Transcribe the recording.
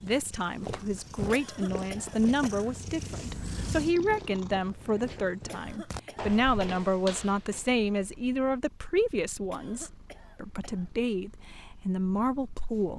This time, to his great annoyance, the number was different, so he reckoned them for the third time. But now the number was not the same as either of the previous ones, but to bathe in the marble pool